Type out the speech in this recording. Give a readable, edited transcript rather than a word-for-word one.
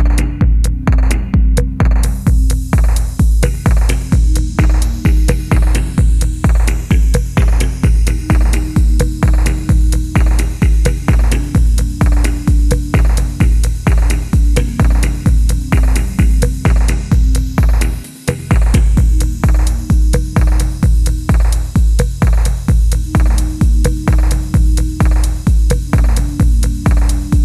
(no speech)